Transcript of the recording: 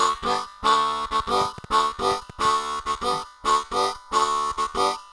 (no speech)